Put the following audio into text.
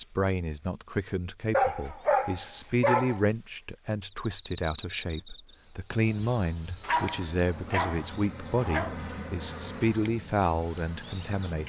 brain is not quickened capable, is speedily wrenched and twisted out of shape. The clean mind, which is there because of its weak body, is speedily fouled and contaminated.